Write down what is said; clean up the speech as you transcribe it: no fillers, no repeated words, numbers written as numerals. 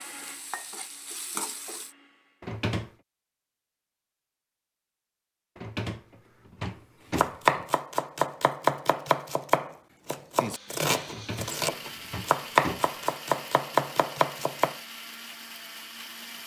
(no speech)